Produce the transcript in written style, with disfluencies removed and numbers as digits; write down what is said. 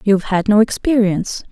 You've had no experience.